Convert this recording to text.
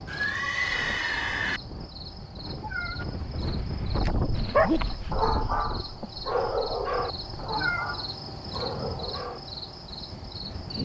(no speech)